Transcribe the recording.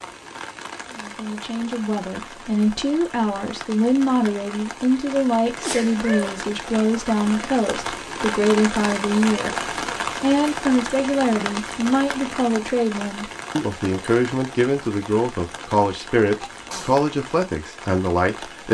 From the change of weather, and in 2 hours the wind moderated into the light, steady breeze which blows down the coast the greater part of the year, and from its regularity might be called a trade wind. Of the encouragement given to the growth of college spirit, college athletics, and the like,